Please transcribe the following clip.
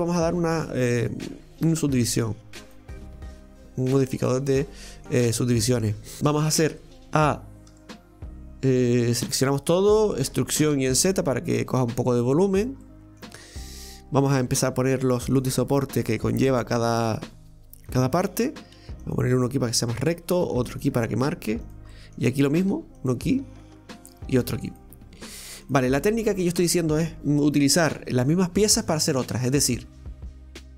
vamos a dar una subdivisión, un modificador de subdivisiones. Vamos a hacer seleccionamos todo, instrucción y en Z para que coja un poco de volumen. Vamos a empezar a poner los LUT de soporte que conlleva cada parte. Vamos a poner uno aquí para que sea más recto, otro aquí para que marque, y aquí lo mismo, uno aquí y otro aquí. Vale, la técnica que yo estoy diciendo es utilizar las mismas piezas para hacer otras, es decir,